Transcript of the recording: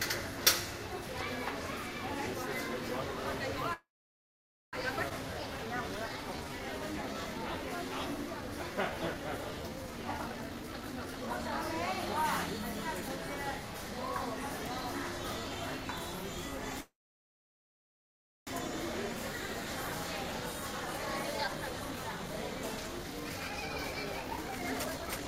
(no speech)